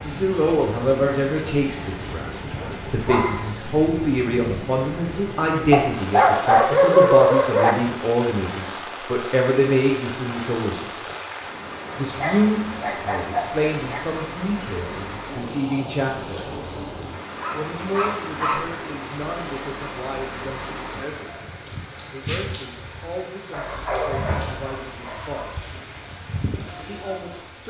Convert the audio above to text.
Just in row, however, never takes this ground. The basis' whole theory of the fundamental identity of the substance of the bodies of any organism, wherever they may exist in the solar system. This view is explained in some detail in the preceding chapter. What is more, the Earth is not able to supply itself with everything. The Earth is always providing its parts. It almost